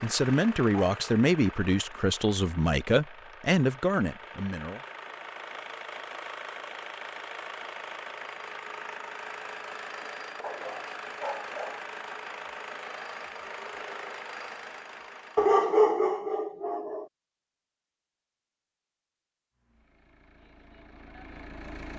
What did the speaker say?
In sedimentary rocks, there may be produced crystals of mica and of garnet, a mineral.